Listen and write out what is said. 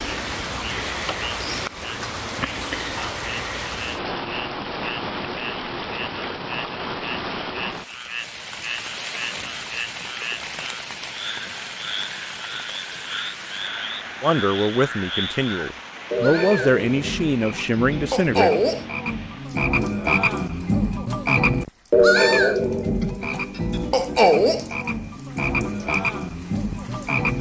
Wonder were with me continually, nor was there any sheen of shimmering disintegrators.